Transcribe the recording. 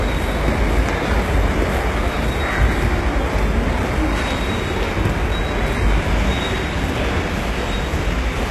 (no speech)